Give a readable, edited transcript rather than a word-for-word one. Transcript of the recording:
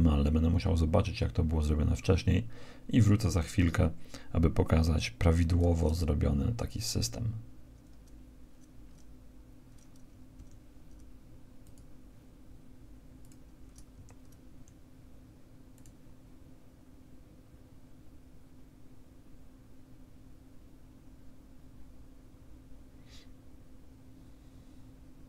ale będę musiał zobaczyć, jak to było zrobione wcześniej i wrócę za chwilkę, aby pokazać prawidłowo zrobiony taki system.